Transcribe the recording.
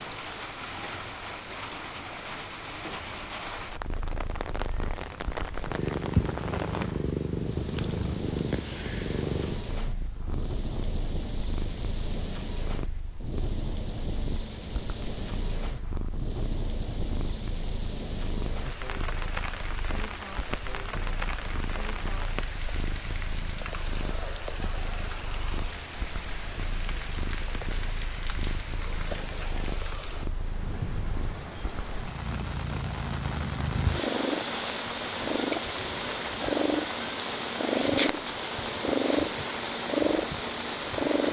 (no speech)